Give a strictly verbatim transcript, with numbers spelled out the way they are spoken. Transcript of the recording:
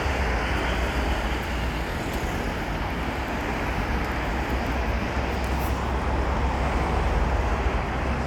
(no speech)